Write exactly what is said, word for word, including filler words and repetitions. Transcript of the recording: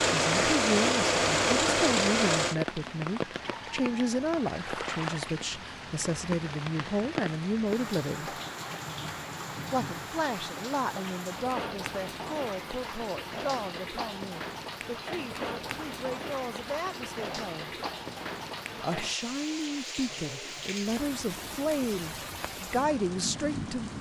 As many years, it is still moving was met with many changes in our life, changes which necessitated a new home and a new mode of living. Like a flash of lightning in the darkness, their horrid purport dawned upon me. The trees were the two great doors of the atmosphere plane. A shining beacon in letters of flame, guiding straight to